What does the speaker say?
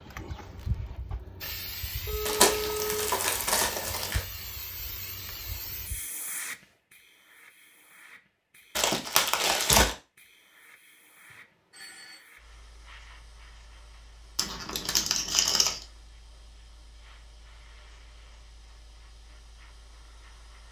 (no speech)